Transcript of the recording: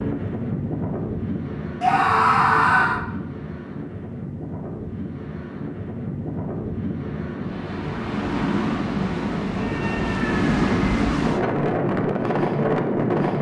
(no speech)